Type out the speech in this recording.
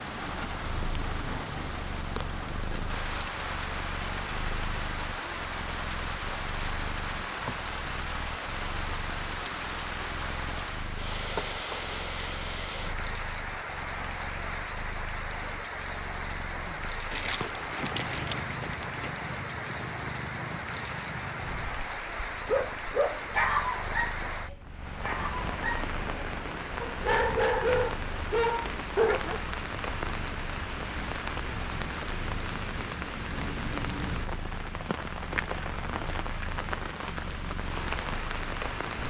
(no speech)